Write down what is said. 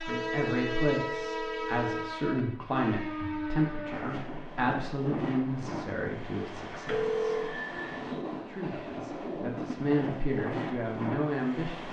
Every place has a certain climate, temperature, absolutely necessary to its success. The truth is that this man appears to have no ambition